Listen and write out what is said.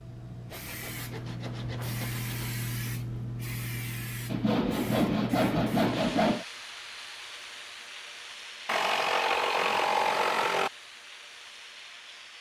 (no speech)